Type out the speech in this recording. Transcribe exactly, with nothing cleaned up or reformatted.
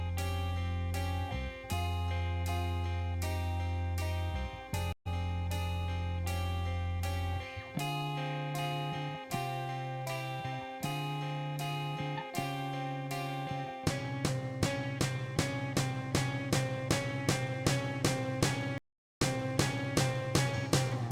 (no speech)